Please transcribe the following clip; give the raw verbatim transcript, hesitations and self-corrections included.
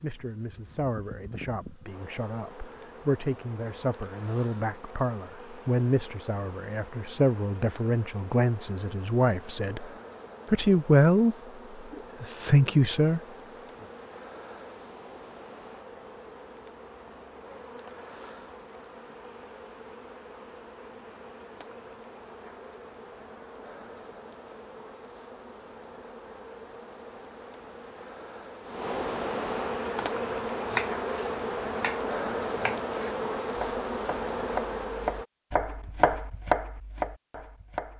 Mister and Missus Sowerberry, the shop being shut up, were taking their supper in the little back parlour, when Mister Sowerberry, after several deferential glances at his wife, said, "Pretty well, thank you, sir."